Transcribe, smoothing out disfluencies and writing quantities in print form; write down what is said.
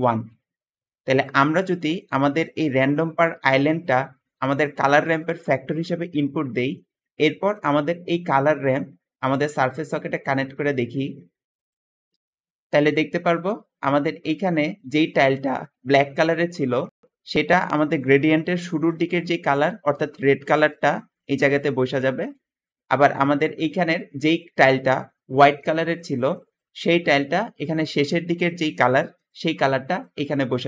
1। তাহলে আমরা যদি আমাদের এই র্যান্ডম পার আইল্যান্ডটা আমাদের কালার র্যাম্পের ফ্যাক্টর হিসেবে ইনপুট দেই, এরপর আমাদের এই কালার র্যাম্প আমাদের সারফেস সকেটে কানেক্ট করে দেখি, তাহলে দেখতে পারবো আমাদের এইখানে যেই টাইলটা ব্ল্যাক কালারের ছিল সেটা আমাদের গ্রেডিয়েন্টের শুরুর দিকের যে কালার অর্থাৎ রেড কালারটা এই জায়গাতে বসা যাবে। আবার আমাদের এইখানের যেই টাইলটা হোয়াইট কালারের ছিল সেই টাইলটা এখানে শেষের দিকের যেই কালার সেই কালারটা এখানে বসে